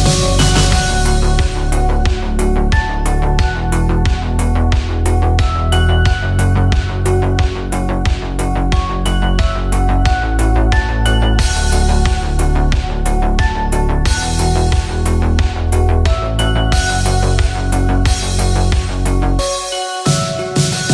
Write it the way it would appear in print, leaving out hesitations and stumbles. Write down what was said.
(no speech)